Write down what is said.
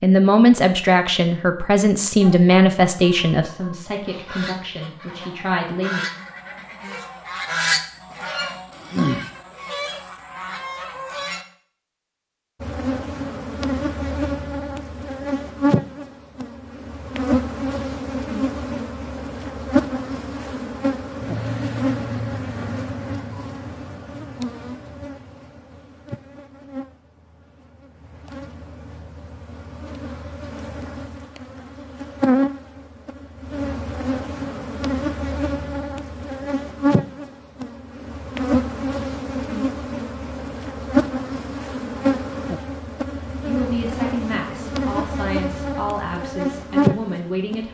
In the moment's abstraction, her presence seemed a manifestation of some psychic conduction, which he tried later. Waiting at